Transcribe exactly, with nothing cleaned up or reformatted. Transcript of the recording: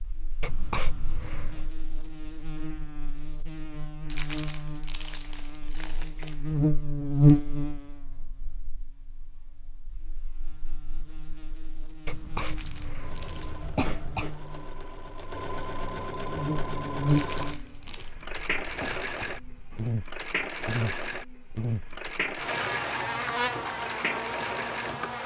(no speech)